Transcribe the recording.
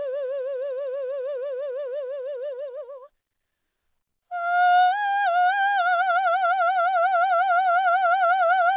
(no speech)